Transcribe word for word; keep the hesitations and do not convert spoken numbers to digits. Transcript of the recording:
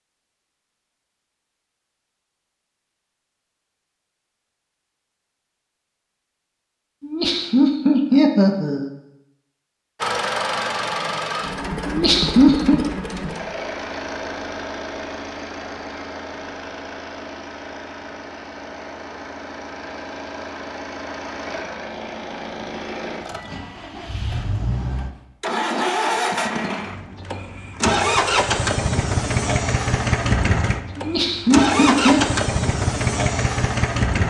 (no speech)